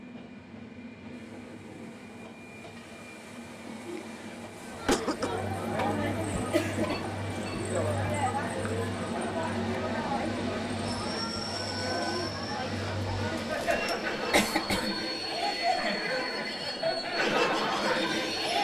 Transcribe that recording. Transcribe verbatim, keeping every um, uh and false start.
(no speech)